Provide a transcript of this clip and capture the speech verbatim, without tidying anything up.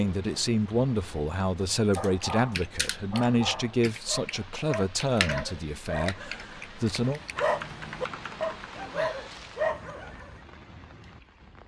that it seemed wonderful how the celebrated advocate had managed to give such a clever turn to the affair that an